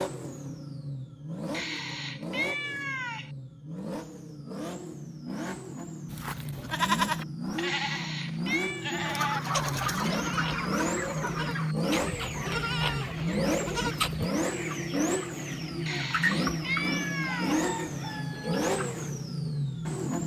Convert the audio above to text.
(no speech)